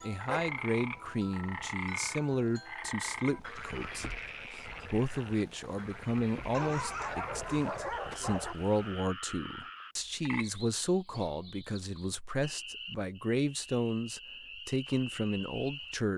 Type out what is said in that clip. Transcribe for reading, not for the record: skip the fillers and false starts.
a high-grade cream cheese similar to Slipcote, both of which are becoming almost extinct since World War II. This cheese was so called because it was pressed by gravestones taken from an old church